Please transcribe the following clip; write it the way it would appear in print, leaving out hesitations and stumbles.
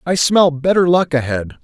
I smell better luck ahead.